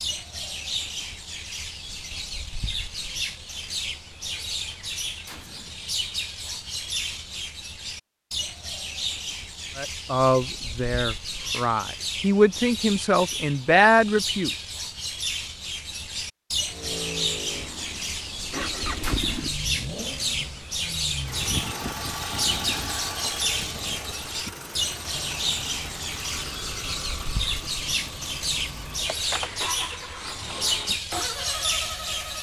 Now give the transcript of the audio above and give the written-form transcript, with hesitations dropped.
Of their pride. He would think himself in bad repute.